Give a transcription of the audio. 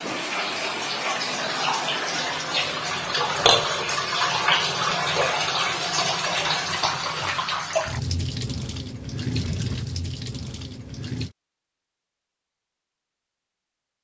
(no speech)